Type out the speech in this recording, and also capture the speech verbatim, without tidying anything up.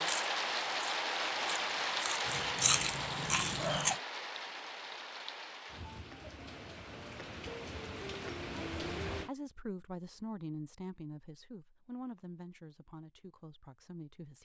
as is proved by the snorting and stamping of his hoof when one of them ventures upon a too close proximity to his